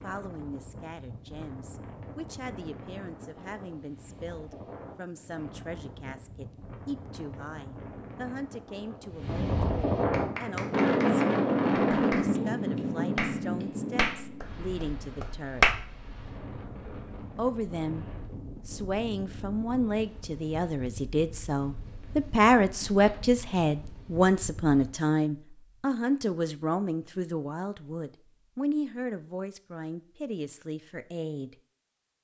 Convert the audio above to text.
following the scattered gems, which had the appearance of having been spilled from some treasure casket heaped too high, the hunter came to a low door and opened it. He discovered a flight of stone steps leading to the turret. Over them, swaying from one leg to the other as he did so, the parrot swept his head. Once upon a time a hunter was roaming through the wild wood when he heard a voice crying piteously for aid.